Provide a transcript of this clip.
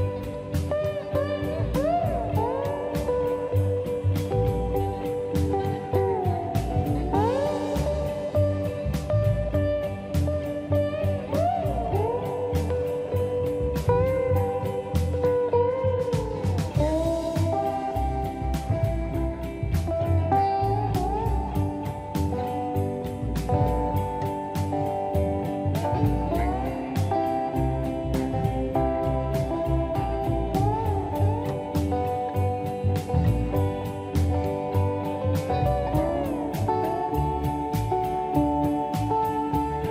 (no speech)